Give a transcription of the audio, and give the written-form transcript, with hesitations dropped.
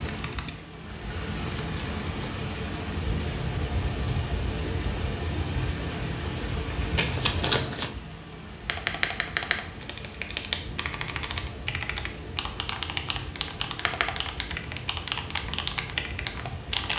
(no speech)